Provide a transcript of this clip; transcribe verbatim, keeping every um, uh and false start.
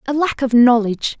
a lack of knowledge,